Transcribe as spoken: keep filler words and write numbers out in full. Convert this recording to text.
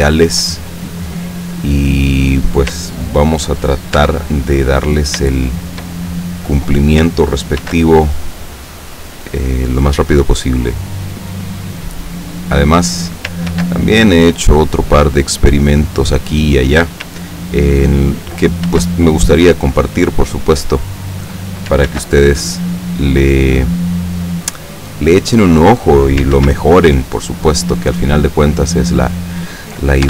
y pues vamos a tratar de darles el cumplimiento respectivo eh, lo más rápido posible. Además, también he hecho otro par de experimentos aquí y allá en que pues me gustaría compartir, por supuesto, para que ustedes le le echen un ojo y lo mejoren, por supuesto, que al final de cuentas es la, la idea.